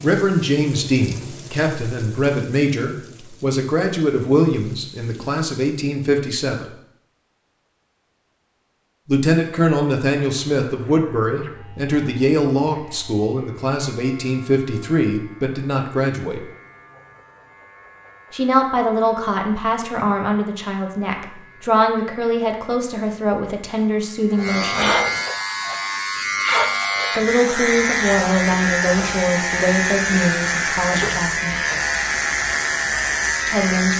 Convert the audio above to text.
Reverend James Dean, Captain and Brevet Major, was a graduate of Williams in the class of 1857. Lieutenant Colonel Nathaniel Smith of Woodbury entered the Yale Law School in the class of 1853, but did not graduate. She knelt by the little cot and passed her arm under the child's neck, drawing the curly head close to her throat with a tender, soothing motion. The little pools of water along the low shores waved like mirrors of polished jasmine. She had learned